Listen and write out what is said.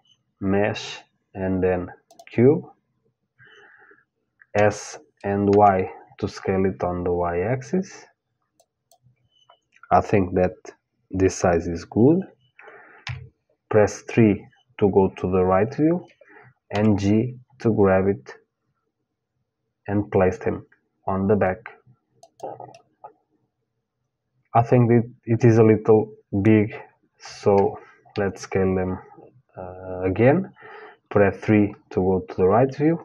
mesh and then cube, S and Y to scale it on the y-axis. I think that this size is good. Press 3 to go to the right view, and G to grab it and place them on the back. I think that it is a little big, so let's scale them again. Press 3 to go to the right view,